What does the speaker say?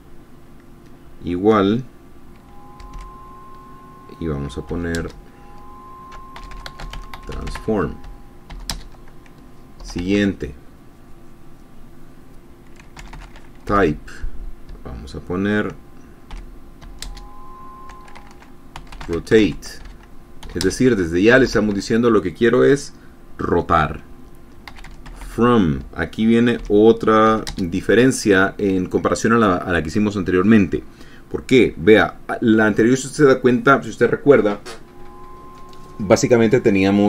igual, y vamos a poner transform. Siguiente, type, vamos a poner rotate. Es decir, desde ya le estamos diciendo lo que quiero es rotar. From, aquí viene otra diferencia en comparación a la que hicimos anteriormente. ¿Por qué? Vea, la anterior, si usted se da cuenta, si usted recuerda, básicamente teníamos